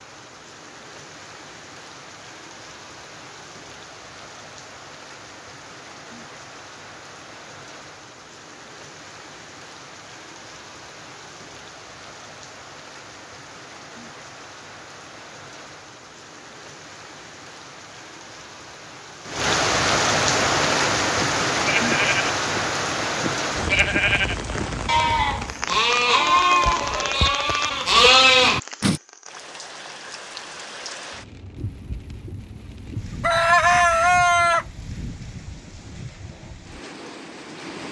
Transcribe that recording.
(no speech)